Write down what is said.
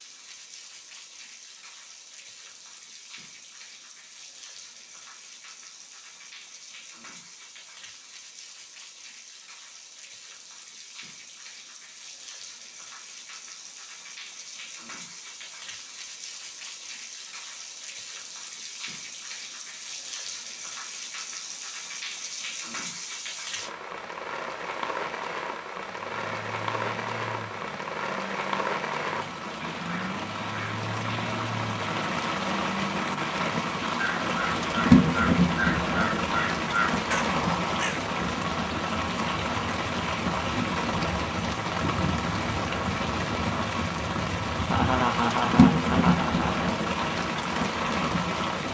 (no speech)